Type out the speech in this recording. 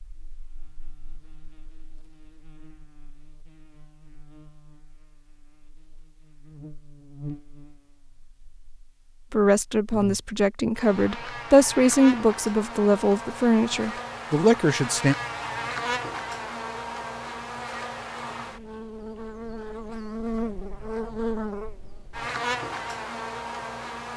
rested upon this projecting cupboard, thus raising the books above the level of the furniture. The liquor should stand.